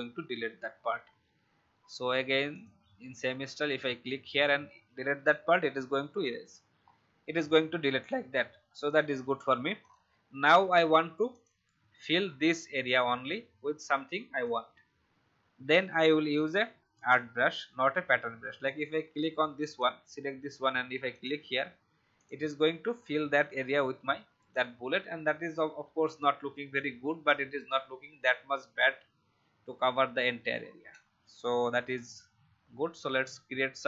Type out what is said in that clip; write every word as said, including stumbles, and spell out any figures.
going to delete that part. So again in semester, if I click here and delete that part, it is going to erase. It is going to delete like that. So that is good for me. Now I want to fill this area only with something I want. Then I will use a art brush, not a pattern brush. Like if I click on this one, select this one, and if I click here, it is going to fill that area with my that bullet, and that is of, of course not looking very good, but it is not looking that much bad to cover the entire area. So that is good. So let's create some